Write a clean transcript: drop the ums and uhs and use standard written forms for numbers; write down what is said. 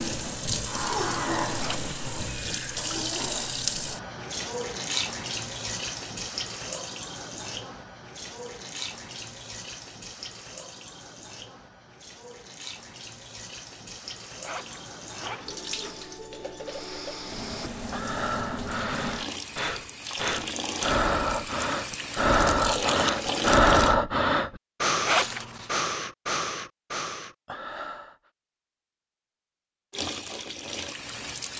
(no speech)